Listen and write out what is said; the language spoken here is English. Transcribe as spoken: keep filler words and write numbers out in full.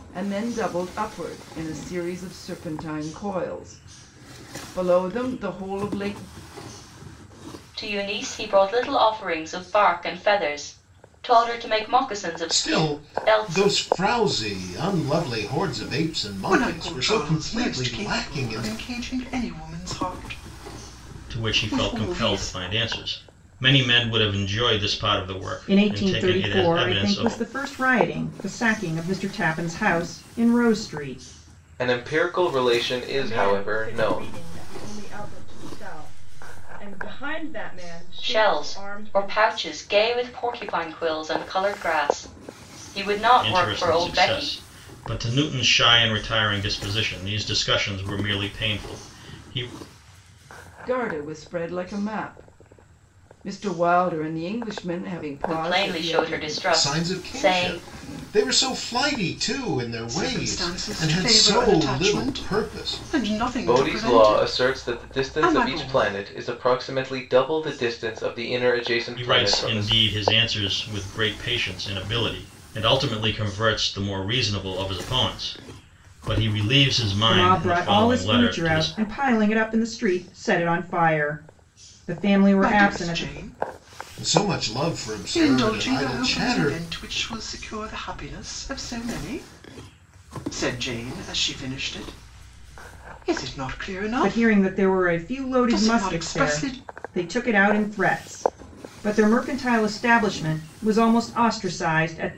and then doubled upward in a series of serpentine coils. Below them, the whole of Lake... To Eunice he brought little offerings of bark and feathers, taught her to make moccasins of Still, elf. Those frowsy, unlovely hordes of apes and monkeys were so completely lacking in engaging any woman's heart. To which he felt compelled to find answers. Many men would have enjoyed this part of the work. In eighteen thirty-four, I think, was the first rioting, the sacking of Mister Tappan's house in Rose Street. An empirical relation is, however, known. And behind that man, shells or pouches gay with porcupine quills and colored grass. He would not work for old success. Becky. But to Newton's shy and retiring disposition, these discussions were merely painful. He Garda was spread like a map. Mister Wilder and the Englishman, having paused, plainly showed her distrust, signs of kinship. Saying, they were so flighty too in their ways, and had so little purpose. And nothing Bode's law asserts that the distance of each planet is approximately double the distance of the inner adjacent he planet. He writes, indeed, his answers with great patience and ability, and ultimately converts the more reasonable of his opponents. But he relieves his mind in the following letter. All his furniture out, and piling it up in the street, set it on fire. The family were absent. So much love for absurd and idle chatter. Event which will secure the happiness of so many, said Jane as she finished it. Is it not clear enough? But hearing that there were a few loaded muskets there, they took it out in threats. But their mercantile establishment was almost ostracized at